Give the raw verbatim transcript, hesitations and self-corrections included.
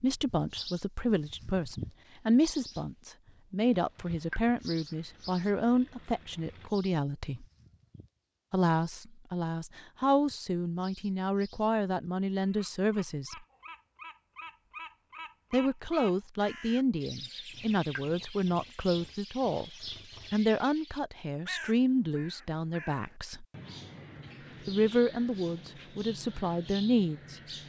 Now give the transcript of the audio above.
Mister Bunce was a privileged person, and Missus Bunce made up for his apparent rudeness by her own affectionate cordiality. Alas, alas! how soon might he now require that money lender's services! They were clothed like the Indian, in other words, were not clothed at all, and their uncut hair streamed loose down their backs. The river and the woods would have supplied their needs,